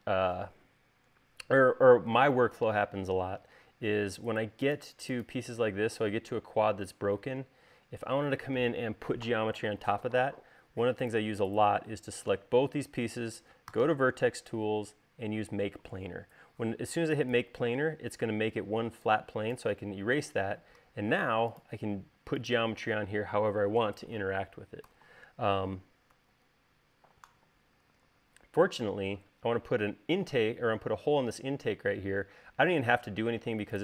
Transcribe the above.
or my workflow happens a lot, is when I get to pieces like this, so I get to a quad that's broken, if I wanted to come in and put geometry on top of that, one of the things I use a lot is to select both these pieces, go to Vertex Tools, and use Make Planar. As soon as I hit Make Planar, it's going to make it one flat plane, so I can erase that, and now I can put geometry on here however I want to interact with it. Fortunately, I want to put an intake, or I want to put a hole in this intake right here. I don't even have to do anything because